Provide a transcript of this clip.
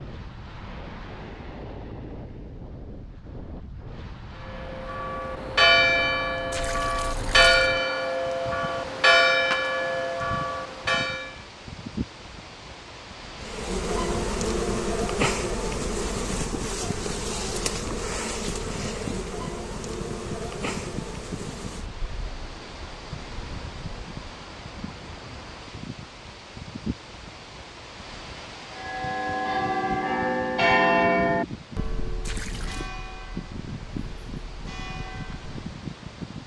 (no speech)